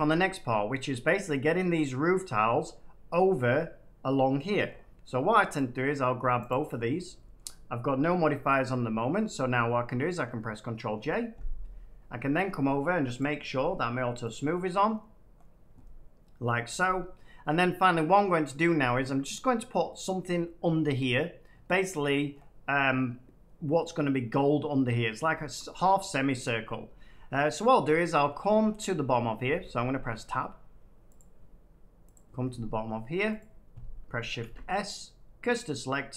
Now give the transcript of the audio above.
on the next part, which is basically getting these roof tiles over along here. So what I tend to do is I'll grab both of these. I've got no modifiers on the moment, so now what I can do is I can press Ctrl J. I can then come over and just make sure that my auto smooth is on, like so. And then finally what I'm going to do now is I'm just going to put something under here, basically what's going to be gold under here. It's like a half semicircle. So what I'll do is I'll come to the bottom of here, so I'm going to press tab, come to the bottom of here, press Shift S, cursor select,